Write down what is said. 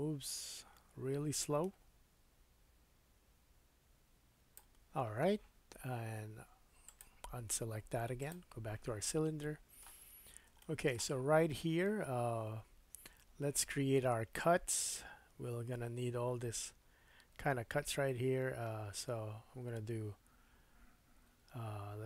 Moves really slow. Alright, and unselect that again. Go back to our cylinder. Okay, so right here, let's create our cuts. We're gonna need all this kind of cuts right here. So I'm gonna do